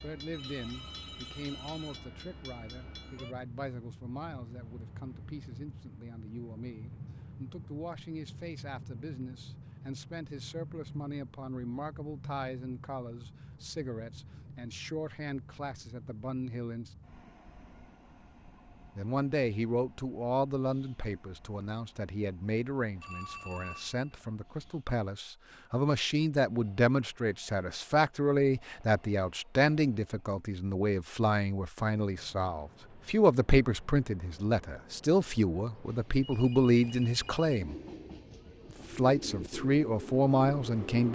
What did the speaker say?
Fred lived in, became almost a trick rider. He could ride bicycles for miles that would have come to pieces instantly under you or me, and took to washing his face after business, and spent his surplus money upon remarkable ties and collars, cigarettes, and shorthand classes at the Bun Hill Institute. Then one day he wrote to all the London papers to announce that he had made arrangements for an ascent from the Crystal Palace of a machine that would demonstrate satisfactorily that the outstanding difficulties in the way of flying were finally solved. Few of the papers printed his letter. Still fewer were the people who believed in his claim. Flights of 3 or 4 miles and came